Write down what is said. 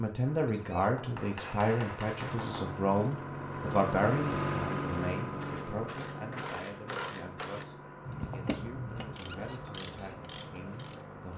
A tender regard to the expiring prejudices of Rome, the barbarian remained appropriate and undeniable to the emperors. He assumed that he was ready to attack the king, the